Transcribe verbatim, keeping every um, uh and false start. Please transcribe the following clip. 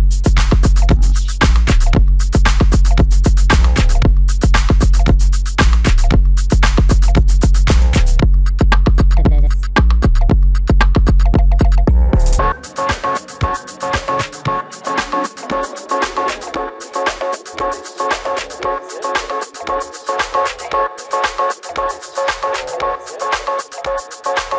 (no speech)